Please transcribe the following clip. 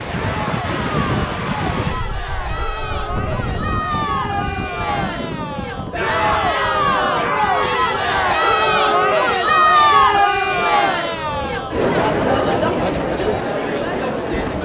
(no speech)